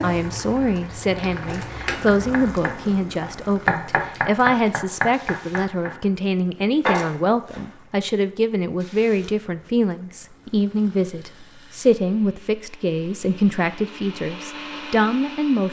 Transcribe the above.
"I am sorry," said Henry, closing the book he had just opened. "If I had suspected the letter of containing anything unwelcome, I should have given it with very different feelings." Evening Visit. Sitting with fixed gaze and contracted features, dumb and motionless.